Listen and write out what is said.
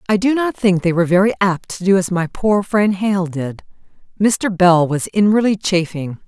I do not think they were very apt to do as my poor friend Hale did. Mr. Bell was inwardly chafing.